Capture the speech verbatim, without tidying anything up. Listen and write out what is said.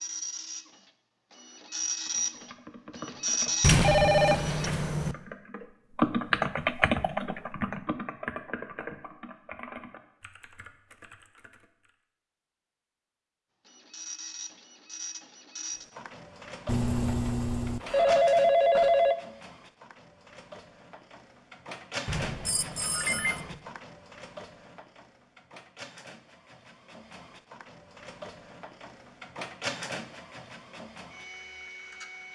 (no speech)